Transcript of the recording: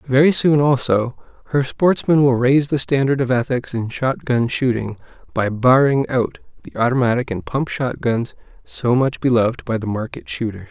Very soon also, her sportsmen will raise the standard of ethics in shotgun shooting by barring out the automatic and pump shotguns so much beloved by the market shooters.